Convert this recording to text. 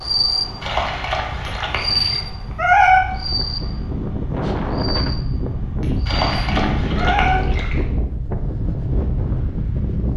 (no speech)